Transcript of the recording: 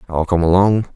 I'll come along.